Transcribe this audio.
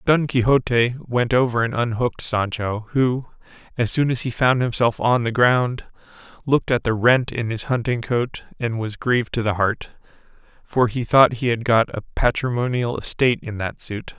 Don Quixote went over and unhooked Sancho, who, as soon as he found himself on the ground, looked at the rent in his hunting coat and was grieved to the heart, for he thought he had got a patrimonial estate in that suit.